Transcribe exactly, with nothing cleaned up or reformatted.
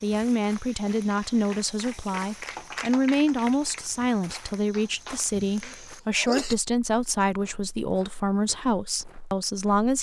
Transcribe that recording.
The young man pretended not to notice his reply, and remained almost silent till they reached the city, a short distance outside which was the old farmer's house. As long as